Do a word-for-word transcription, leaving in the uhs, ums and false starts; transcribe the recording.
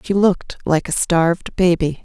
He looked like a starved baby.